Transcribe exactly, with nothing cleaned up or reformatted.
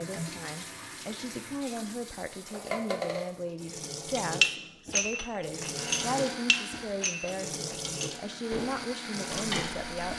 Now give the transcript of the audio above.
this time, and she declined on her part to take any of the landlady's guests, so they parted, rather to Missus Carey's embarrassment, as she did not wish to make enemies at the outset.